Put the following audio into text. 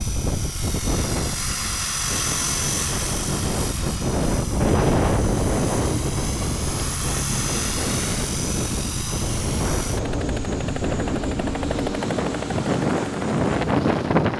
(no speech)